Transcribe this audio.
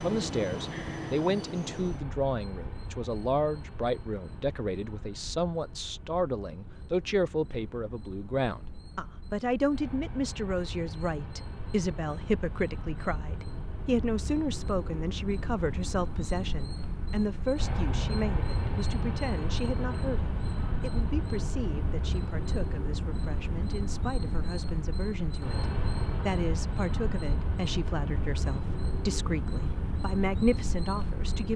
From the stairs, they went into the drawing room, which was a large, bright room decorated with a somewhat startling, though cheerful paper of a blue ground. "Ah, but I don't admit Mr. Rozier's right," Isabel hypocritically cried. He had no sooner spoken than she recovered her self-possession, and the first use she made of it was to pretend she had not heard him. It will be perceived that she partook of this refreshment in spite of her husband's aversion to it. That is, partook of it, as she flattered herself, discreetly, by magnificent offers to give